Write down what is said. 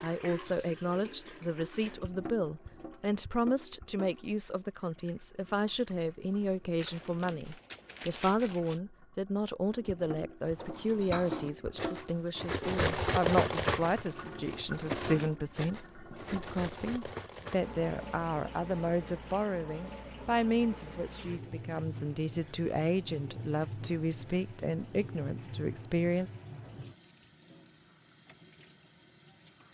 I also acknowledged the receipt of the bill and promised to make use of the contents if I should have any occasion for money. Yet Father Vaughan did not altogether lack those peculiarities which distinguish his order. "I've not the slightest objection to 7%, said Crosby. "That there are other modes of borrowing, by means of which youth becomes indebted to age and love to respect and ignorance to experience,